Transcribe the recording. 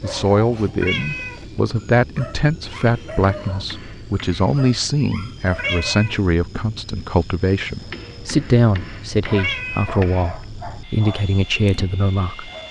The soil within was of that intense fat blackness which is only seen after a century of constant cultivation. "Sit down," said he, after a while, indicating a chair to the nomarch.